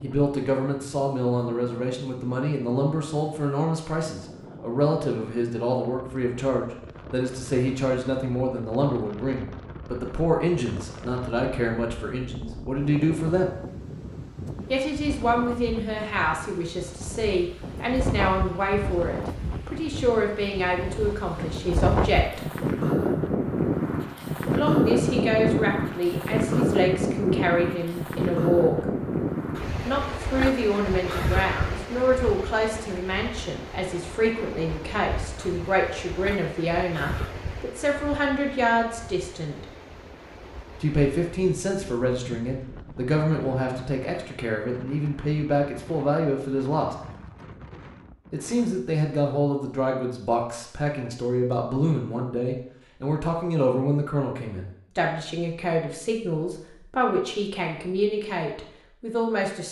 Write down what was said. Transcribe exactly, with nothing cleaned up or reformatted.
He built a government sawmill on the reservation with the money, and the lumber sold for enormous prices. A relative of his did all the work free of charge. That is to say, he charged nothing more than the lumber would bring. But the poor Injuns, not that I care much for Injuns, what did he do for them? Yet it is one within her house he wishes to see, and is now on the way for it, pretty sure of being able to accomplish his object. Along this he goes rapidly as his legs can carry him in a walk. Not through the ornamental grounds, nor at all close to the mansion, as is frequently the case to the great chagrin of the owner, but several hundred yards distant. Do you pay fifteen cents for registering it? The government will have to take extra care of it and even pay you back its full value if it is lost. It seems that they had got hold of the dry goods box packing story about Balloon one day, and were talking it over when the colonel came in. Establishing a code of signals by which he can communicate with almost a